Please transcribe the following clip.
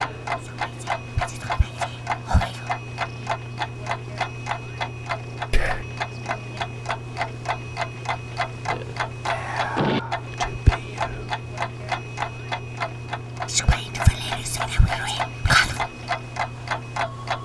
(no speech)